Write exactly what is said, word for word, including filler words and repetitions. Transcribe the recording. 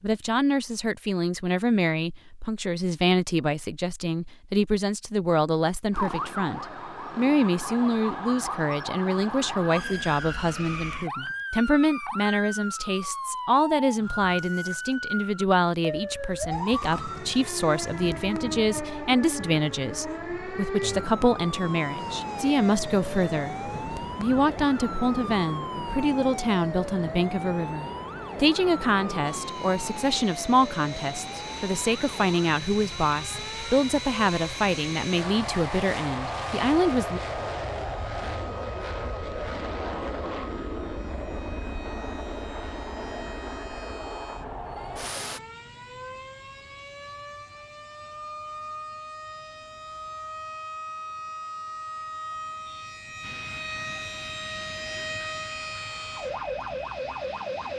But if John nurses hurt feelings whenever Mary punctures his vanity by suggesting that he presents to the world a less than perfect front, Mary may soon lo- lose courage and relinquish her wifely job of husband improvement. Temperament, mannerisms, tastes, all that is implied in the distinct individuality of each person make up the chief source of the advantages and disadvantages with which the couple enter marriage. See, I must go further. And he walked on to Pont-Aven, a pretty little town built on the bank of a river. Staging a contest, or a succession of small contests, for the sake of finding out who is boss, builds up a habit of fighting that may lead to a bitter end. The island was...